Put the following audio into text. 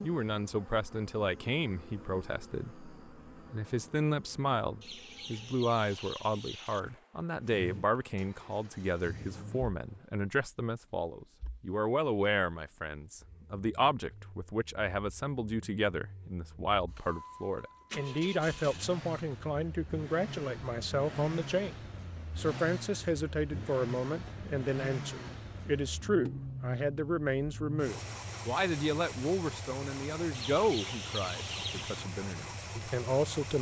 "You were none so pressed until I came," he protested. And if his thin lips smiled, his blue eyes were oddly hard. On that day Barbicane called together his foremen and addressed them as follows: "You are well aware, my friends, of the object with which I have assembled you together in this wild part of Florida." Indeed, I felt somewhat inclined to congratulate myself on the change. Sir Francis hesitated for a moment, and then answered, "It is true, I had the remains removed." "Why did you let Wolverstone and the others go?" he cried, with a touch of bitterness. "And also to